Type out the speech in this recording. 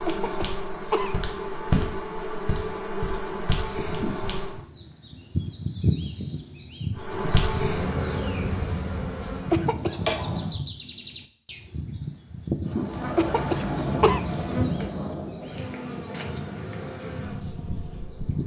(no speech)